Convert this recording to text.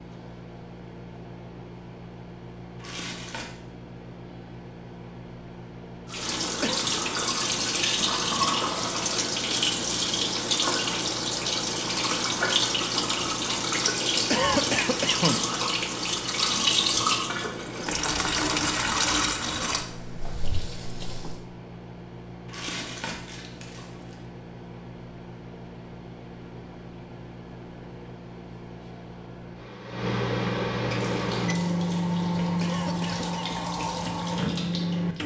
(no speech)